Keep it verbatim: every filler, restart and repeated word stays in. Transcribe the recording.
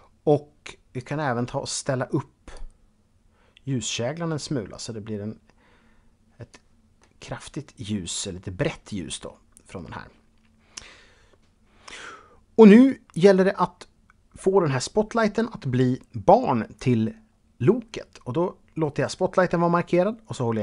Och vi kan även ta och ställa upp ljuskäglan en smula så det blir en, ett kraftigt ljus, lite brett ljus då från den här. Och nu gäller det att få den här spotlighten att bli barn till loket. Och då låter jag spotlighten vara markerad och så håller jag